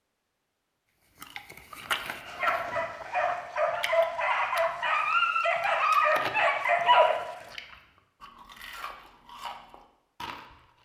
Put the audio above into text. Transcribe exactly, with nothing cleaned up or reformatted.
(no speech)